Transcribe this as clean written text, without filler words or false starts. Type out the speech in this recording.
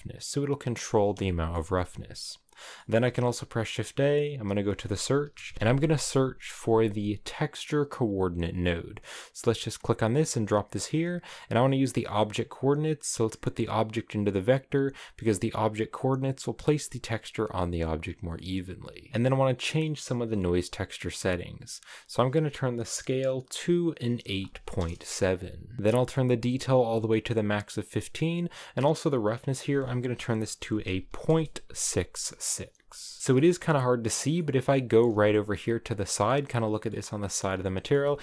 roughness, so it'll control the amount of roughness. Then I can also press Shift-A, I'm going to go to the search, and I'm going to search for the texture coordinate node. So let's just click on this and drop this here, and I want to use the object coordinates, so let's put the object into the vector, because the object coordinates will place the texture on the object more evenly. And then I want to change some of the noise texture settings. So I'm going to turn the scale to an 8.7. Then I'll turn the detail all the way to the max of 15, and also the roughness here, I'm going to turn this to a 0.66. So it is kind of hard to see, but if I go right over here to the side, kind of look at this on the side of the material,